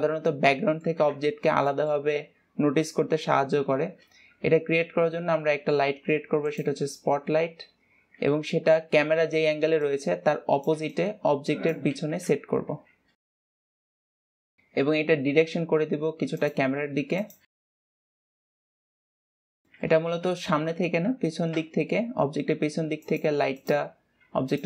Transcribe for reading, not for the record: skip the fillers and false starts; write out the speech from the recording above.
সাধারণত ব্যাকগ্রাউন্ড থেকে অবজেক্টকে আলাদাভাবে নোটিস করতে সাহায্য করে। এটা ক্রিয়েট করার জন্য আমরা একটা লাইট ক্রিয়েট করব, সেটা হচ্ছে স্পটলাইট, এবং সেটা ক্যামেরা যেই অ্যাঙ্গেলে রয়েছে তার অপোজিটে অবজেক্টের পিছনে সেট করব, এবং এটা ডিরেকশন করে দিব কিছুটা ক্যামেরার দিকে। এটা মূলত সামনে থেকে না, পিছন দিক থেকে, অবজেক্টের পিছন দিক থেকে লাইটটা অবজেক্ট